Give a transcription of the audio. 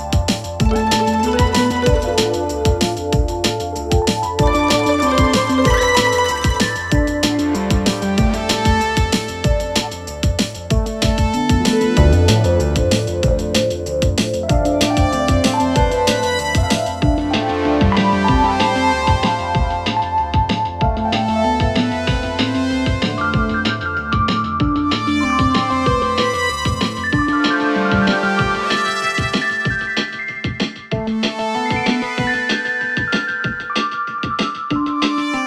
(no speech)